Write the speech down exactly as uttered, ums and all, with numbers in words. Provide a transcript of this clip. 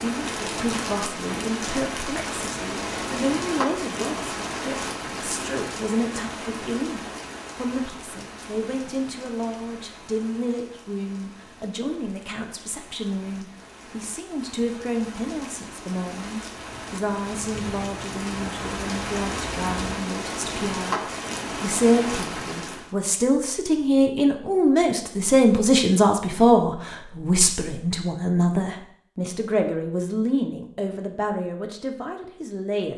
vastly in perplexity. And then he was a The stroke was in a tuck within. From the castle, they went into a large, dimly lit room adjoining the Count's reception room. He seemed to have grown thinner since the morning. His eyes seemed larger than usual in the bright brown noticed Pierre. The same people were still sitting here in almost the same positions as before, whispering to one another. Mister Gregory was leaning over the barrier which divided his layer